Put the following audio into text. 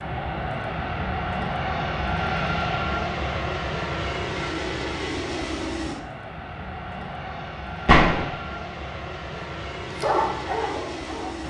(no speech)